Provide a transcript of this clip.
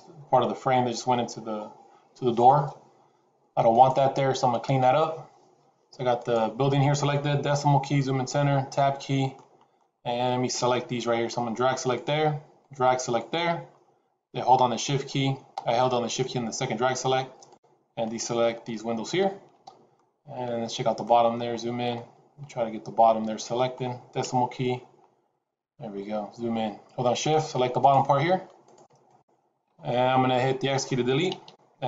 part of the frame that just went into the door. I don't want that there, so I'm gonna clean that up. So I got the building here selected, decimal key, zoom in center, tab key, and let me select these right here. So I'm gonna drag select there, then hold on the shift key. I held on the shift key in the second drag select, and deselect these windows here. And let's check out the bottom there, zoom in, try to get the bottom there selected, decimal key. There we go, zoom in, hold on shift, select the bottom part here. And I'm gonna hit the X key to delete.